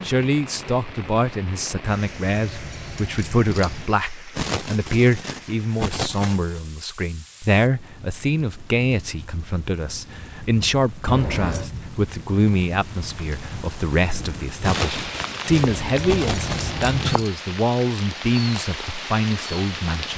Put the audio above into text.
Shirley stalked about in his satanic red, which would photograph black, and appeared even more sombre on the screen. There, a scene of gaiety confronted us, in sharp contrast with the gloomy atmosphere of the rest of the establishment. Seemed as heavy and substantial as the walls and beams of the finest old mansion.